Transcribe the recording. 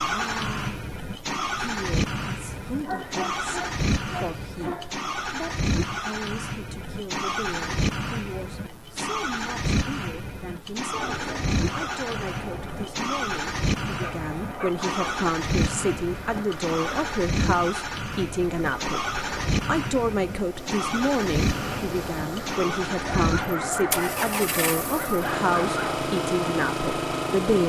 Muito fácil. Cocky. But he always had to kill the bear, who was so much bigger than himself. After I thought this morning, he began when he had found her sitting at the door of her house eating an apple. I tore my coat this morning, he began when he had found her sitting at the door of her house eating an apple. The bear